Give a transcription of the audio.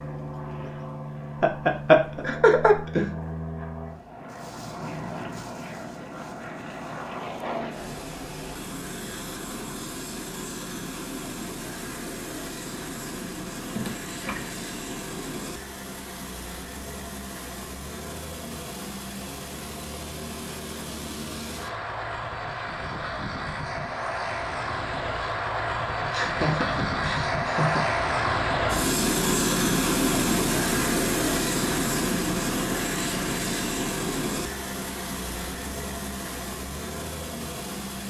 (no speech)